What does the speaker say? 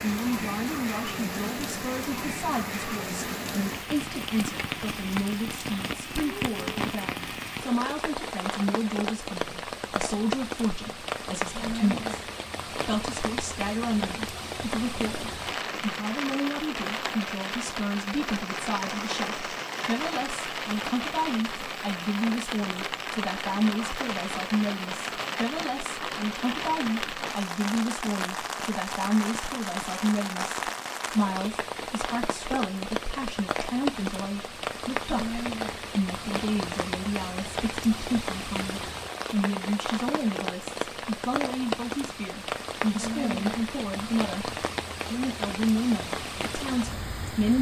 One driver rushed and drove his Spurs beside his horse, and in an instant but the molded steed spring forward to the ground. Some miles into fence and Lord George's company, a soldier of fortune, as his captain was, felt his horse stagger on land, took a recoil, and hardly knowing what he did, he drove his spurs deep into the side of the shaft. Nevertheless, unconquered by youth, I give thee this warning, so that thou mayest kill thyself in readiness. Nevertheless, unconquered by youth, I give thee this warning, so that thou mayest kill thyself in readiness. Myles, his heart swelling with a passion of triumphant delight, looked up, and met the gaze of Lady Alice fixed intently upon him. When he had reached his own end of the lists, he flung away his bulky spear, and despairing came forward with another. Then they fell in no matter, the townsmen, men